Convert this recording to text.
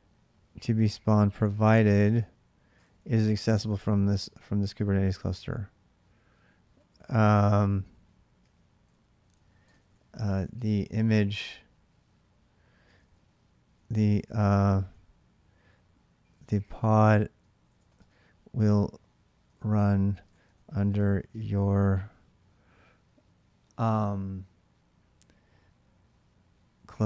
to be spawned, provided it is accessible from this Kubernetes cluster. The image, the pod will run under your